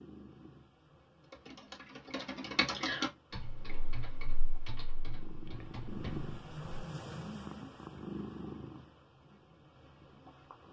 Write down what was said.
(no speech)